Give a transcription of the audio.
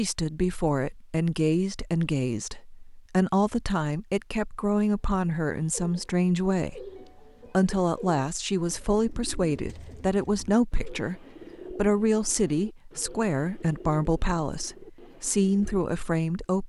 He stood before it and gazed, and all the time it kept growing upon her in some strange way, until at last she was fully persuaded that it was no picture, but a real city, square and marble palace, seen through a framed oak